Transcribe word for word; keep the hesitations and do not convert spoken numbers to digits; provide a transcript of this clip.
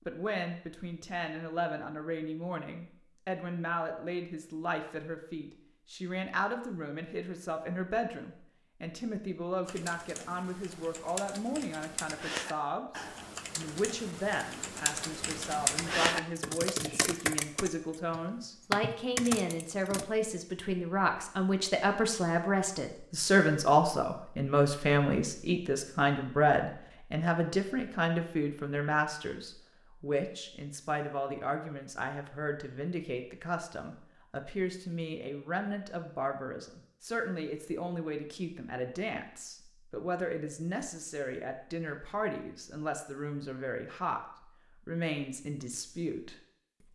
But when, between ten and eleven on a rainy morning, Edwin Mallett laid his life at her feet, she ran out of the room and hid herself in her bedroom, and Timothy below could not get on with his work all that morning on account of her sobs. "And which of them?" asked Mister Selden, dropping his voice and speaking in quizzical tones. Light came in in several places between the rocks on which the upper slab rested. The servants also, in most families, eat this kind of bread, and have a different kind of food from their masters, which, in spite of all the arguments I have heard to vindicate the custom, appears to me a remnant of barbarism. Certainly it's the only way to keep them at a dance, but whether it is necessary at dinner parties, unless the rooms are very hot, remains in dispute.